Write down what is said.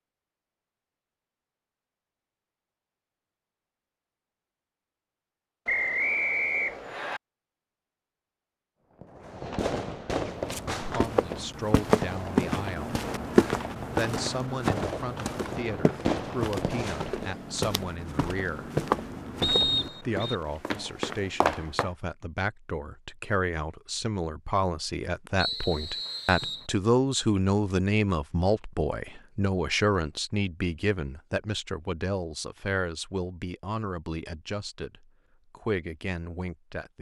Strolled down the aisle. Then someone in the front of the theater threw a peanut at someone in the rear. The other officer stationed himself at the back door to carry out a similar policy at that point. To those who know the name of Maltboy, no assurance need be given that Mr. Waddell's affairs will be honorably adjusted. Quigg again winked at